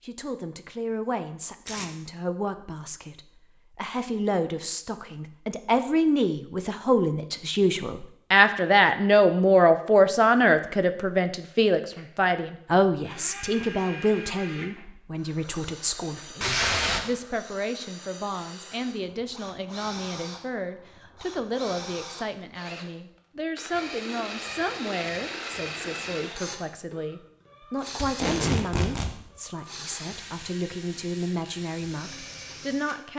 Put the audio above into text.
She told them to clear away and sat down to her work-basket, a heavy load of stocking, and every knee with a hole in it as usual. After that, no moral force on earth could have prevented Felix from fighting. Oh yes, Tinker Bell will tell you, Wendy retorted scornfully. This preparation for bonds, and the additional ignominy it inferred, took a little of the excitement out of me. There's something wrong somewhere, said Cicely perplexedly. Not quite empty, Mummy, Slightly said, after looking into an imaginary mug. Did not